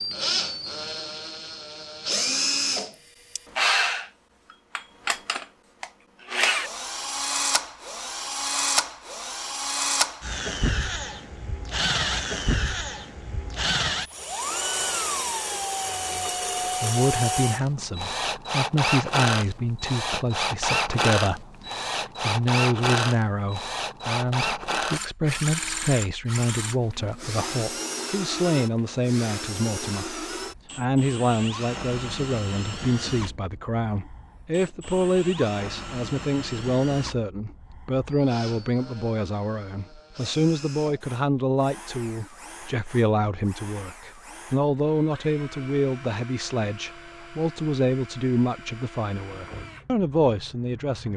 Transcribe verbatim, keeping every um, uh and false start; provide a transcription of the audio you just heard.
Would have been handsome had not his eyes been too closely set together. His nose was narrow, and the expression of his face reminded Walter of a hawk. He was slain on the same night as Mortimer, and his lands, like those of Sir Rowland, had been seized by the Crown. If the poor lady dies, as methinks is well nigh certain, Bertha and I will bring up the boy as our own. As soon as the boy could handle a light tool, Geoffrey allowed him to work. And although not able to wield the heavy sledge, Walter was able to do much of the finer work. Tone of voice and the addressing